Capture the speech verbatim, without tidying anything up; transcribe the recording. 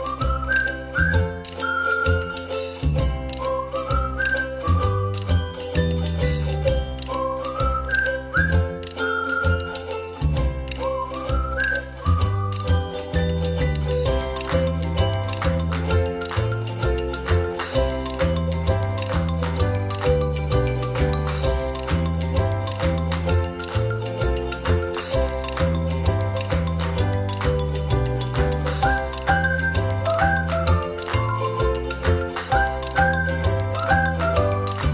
(no speech)